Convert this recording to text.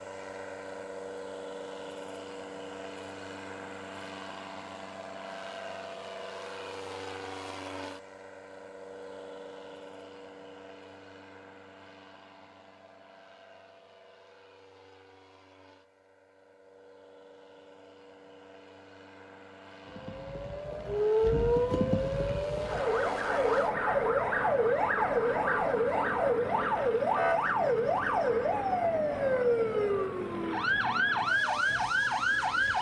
(no speech)